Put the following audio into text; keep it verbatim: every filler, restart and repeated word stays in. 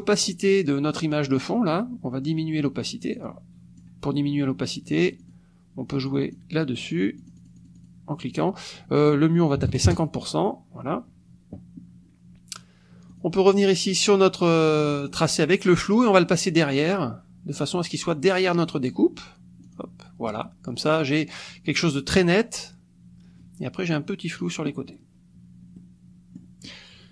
l'opacité de notre image de fond, là, on va diminuer l'opacité. Alors, pour diminuer l'opacité, on peut jouer là-dessus, en cliquant. Euh, le mieux, on va taper cinquante pour cent, voilà. On peut revenir ici sur notre euh, tracé avec le flou, et on va le passer derrière, de façon à ce qu'il soit derrière notre découpe. Hop, voilà, comme ça, j'ai quelque chose de très net, et après j'ai un petit flou sur les côtés.